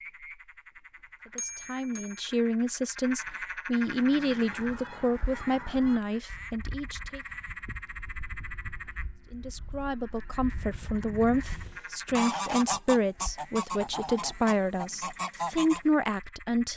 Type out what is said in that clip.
For this timely and cheering assistance, we immediately drew the cork with my penknife, and each taking indescribable comfort from the warmth, strength, and spirits with which it inspired us. Think nor act until